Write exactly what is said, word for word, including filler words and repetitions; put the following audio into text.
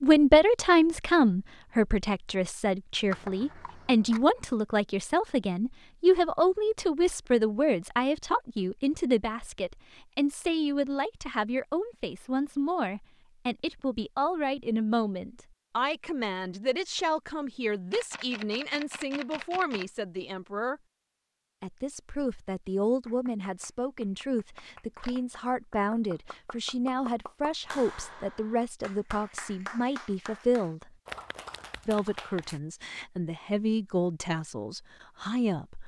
When better times come, her protectress said cheerfully, and you want to look like yourself again, you have only to whisper the words I have taught you into the basket, and say you would like to have your own face once more, and it will be all right in a moment. I command that it shall come here this evening and sing before me, said the emperor. At this proof that the old woman had spoken truth, the queen's heart bounded, for she now had fresh hopes that the rest of the prophecy might be fulfilled. Velvet curtains and the heavy gold tassels, high up,